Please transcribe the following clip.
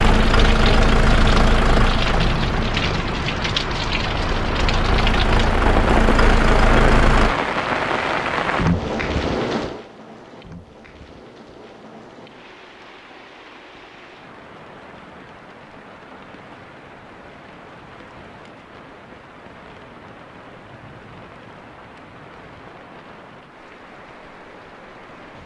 (no speech)